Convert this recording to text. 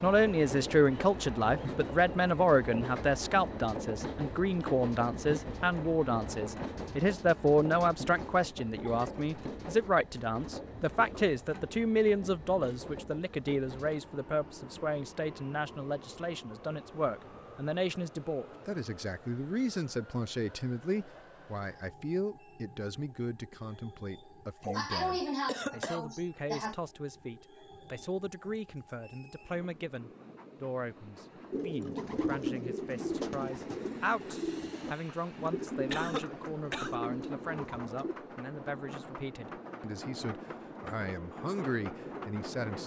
Not only is this during cultured life, but Red Men of Oregon have their scalp dances, and green corn dances, and war dances. It is therefore no abstract question that you ask me, is it right to dance? The fact is that the $2 million which the liquor dealers raised for the purpose of swaying state and national legislation has done its work, and the nation is debauched. That is exactly the reason, said Planchet timidly, why I feel it does me good to contemplate a few days. They saw the bouquets tossed to his feet. They saw the degree conferred and the diploma given. Door opens. Fiend, brandishing his fist, cries, "Out!" Having drunk once, they lounge at the corner of the bar until a friend comes up, and then the beverage is repeated. And as he said, "I am hungry," and he sat and